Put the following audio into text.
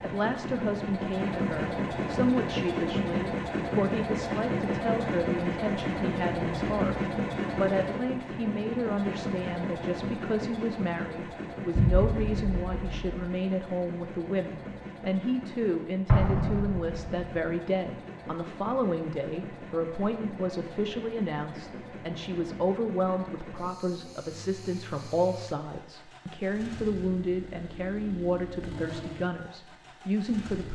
At last her husband came to her, somewhat sheepishly, for he disliked to tell her the intention he had in his heart, but at length he made her understand that just because he was married was no reason why he should remain at home with the women, and he too intended to enlist that very day. On the following day, her appointment was officially announced, and she was overwhelmed with proffers of assistance from all sides, caring for the wounded and carrying water to the thirsty gunners, using for the